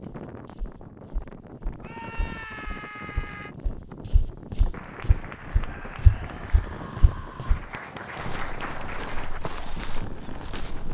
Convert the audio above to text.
(no speech)